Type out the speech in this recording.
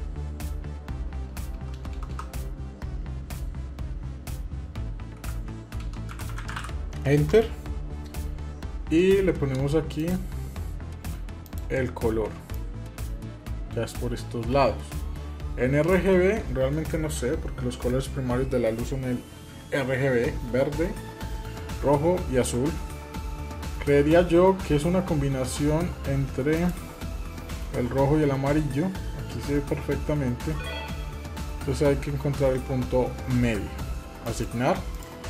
Enter, y le ponemos aquí el color, ya es por estos lados. En RGB realmente no sé, porque los colores primarios de la luz son el RGB, verde, rojo y azul. Creería yo que es una combinación entre el rojo y el amarillo. Aquí se ve perfectamente, entonces hay que encontrar el punto medio. Asignar,